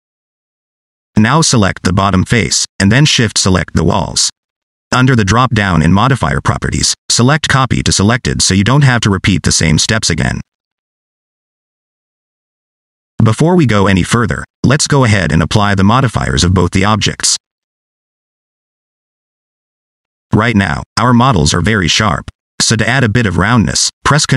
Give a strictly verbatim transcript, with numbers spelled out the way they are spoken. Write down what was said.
Now select the bottom face, and then Shift-select the walls. Under the drop-down in Modifier Properties, select Copy to Selected so you don't have to repeat the same steps again. Before we go any further, let's go ahead and apply the modifiers of both the objects. Right now, our models are very sharp, so to add a bit of roundness, press